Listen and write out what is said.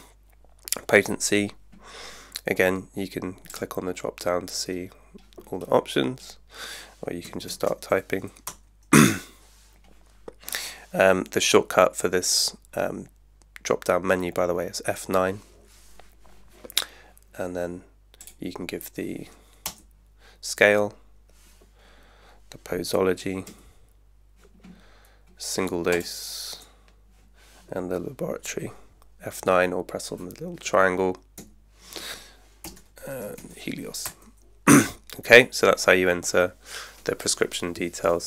Potency, again, you can click on the drop down to see all the options, or you can just start typing. The shortcut for this drop down menu, by the way, is F9, and then you can give the scale, the posology, single dose, and the laboratory. F9, or press on the little triangle, Helios. Okay, so that's how you enter the prescription details.